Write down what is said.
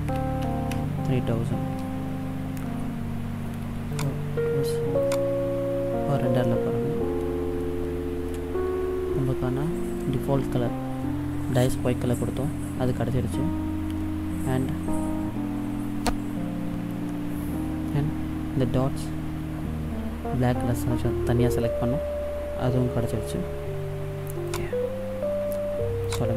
3000 ரெண்டரில் பாருங்கள் நம்மளுக்கான default colour dies white colour கொடுத்தோம், அது கிடச்சிருச்சு. அண்ட் இந்த டாட்ஸ் பிளாக் கலர் செலக்ஷன் தனியாக செலக்ட் பண்ணோம், அதுவும் கிடச்சிருச்சு.